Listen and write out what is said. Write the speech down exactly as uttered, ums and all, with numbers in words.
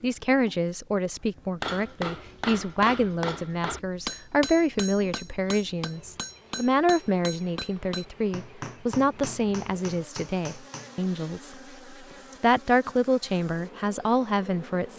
These carriages, or to speak more correctly, these wagon loads of maskers, are very familiar to Parisians. The manner of marriage in eighteen thirty-three was not the same as it is today. Angels. That dark little chamber has all heaven for its